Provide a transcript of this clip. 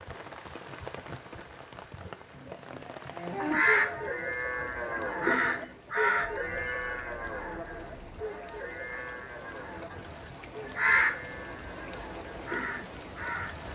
(no speech)